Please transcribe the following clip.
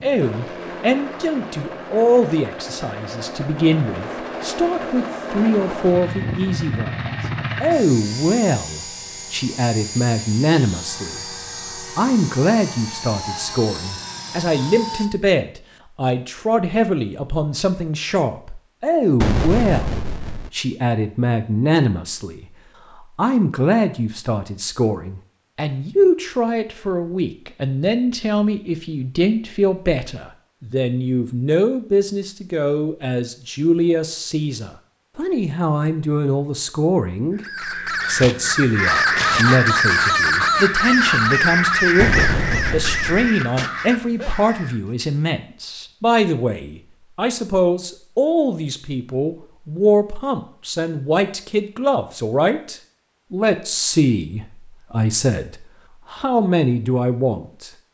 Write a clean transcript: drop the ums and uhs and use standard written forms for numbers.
Oh, and don't do all the exercises to begin with. Start with 3 or 4 of the easy ones. Oh, well, she added magnanimously, I'm glad you've started scoring. As I limped into bed, I trod heavily upon something sharp. Oh, well, she added magnanimously, I'm glad you've started scoring. And you try it for a week and then tell me if you don't feel better. Then you've no business to go as Julius Caesar. Funny how I'm doing all the scoring, said Celia meditatively. The tension becomes terrific. The strain on every part of you is immense. By the way, I suppose all these people wore pumps and white kid gloves, all right? Let's see, I said. How many do I want?